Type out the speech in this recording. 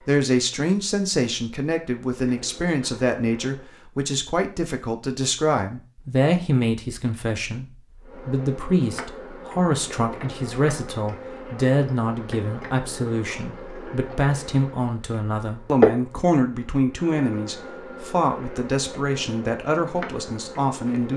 There is a strange sensation connected with an experience of that nature which is quite difficult to describe. There he made his confession, but the priest, horror-struck at his recital, dared not give him absolution, but passed him on to another. A man cornered between two enemies fought with the desperation that utter hopelessness often induces.